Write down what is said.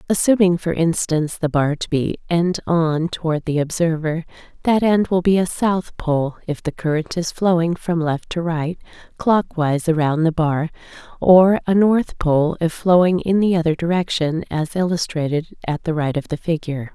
Assuming, for instance, the bar to be end on toward the observer, that end will be a south pole if the current is flowing from left to right, clockwise around the bar, or a north pole if flowing in the other direction, as illustrated at the right of the figure.